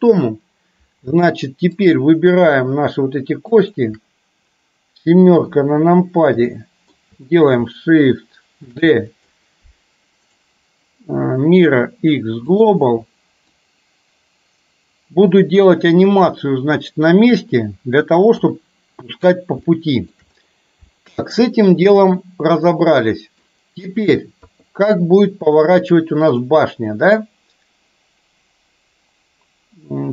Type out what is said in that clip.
6. Значит, теперь выбираем наши вот эти кости. 7 на нампаде. Делаем Shift D. Mirror X Global. Буду делать анимацию, значит, на месте, для того, чтобы пускать по пути. Так, с этим делом разобрались. Теперь, как будет поворачивать у нас башня, да?